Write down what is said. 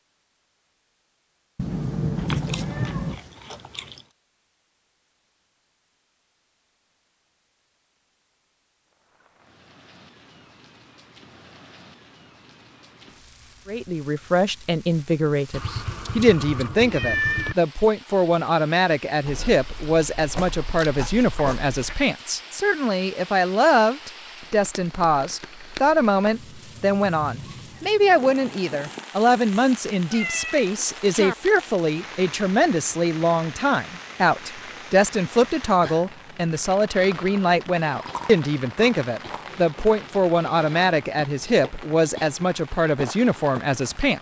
Greatly refreshed and invigorated. He didn't even think of it. The .41 automatic at his hip was as much a part of his uniform as his pants. Certainly, if I loved... Destin paused, thought a moment, then went on. Maybe I wouldn't either. 11 months in deep space is a tremendously long time. Out. Destin flipped a toggle, and the solitary green light went out. Didn't even think of it. The .41 automatic at his hip was as much a part of his uniform as his pants.